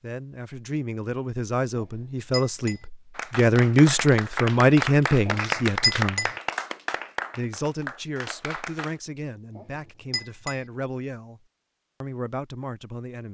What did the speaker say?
Then, after dreaming a little with his eyes open, he fell asleep, gathering new strength for mighty campaigns yet to come. The exultant cheer swept through the ranks again, and back came the defiant rebel yell. The army were about to march upon the enemy.